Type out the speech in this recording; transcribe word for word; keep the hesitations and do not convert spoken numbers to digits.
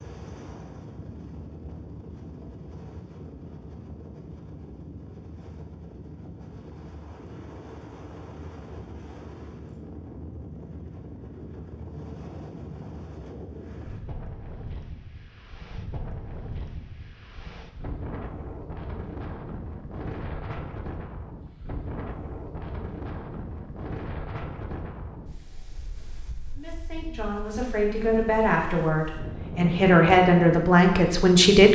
Miss Saint John was afraid to go to bed afterward, and hid her head under the blankets when she did